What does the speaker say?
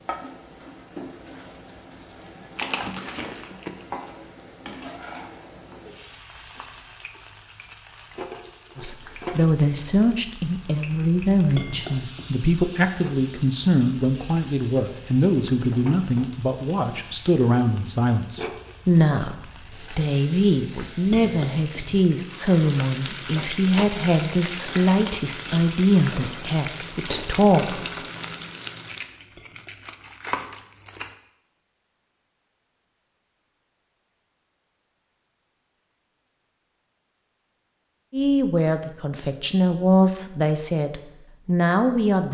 Though they searched in every direction, the people actively concerned went quietly to work, and those who could do nothing but watch stood around in silence. Now, Davy would never have teased Solomon if he had had the slightest idea that cats would talk. Where the confectioner was, they said, "Now we are